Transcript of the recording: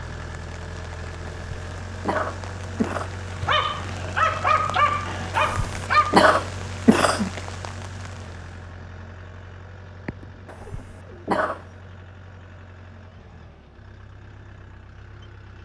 (no speech)